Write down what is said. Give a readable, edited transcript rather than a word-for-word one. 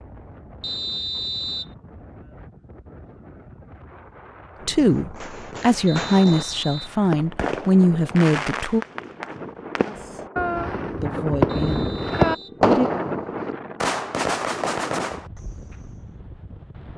2. As your highness shall find when you have made the tour the void beyond.